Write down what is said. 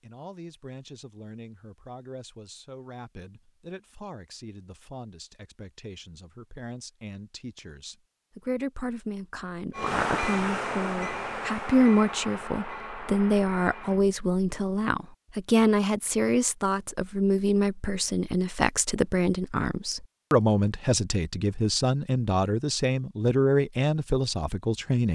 In all these branches of learning, her progress was so rapid that it far exceeded the fondest expectations of her parents and teachers. The greater part of mankind are happier and more cheerful than they are always willing to allow. Again, I had serious thoughts of removing my person and effects to the Brandon Arms. For a moment hesitate to give his son and daughter the same literary and philosophical training.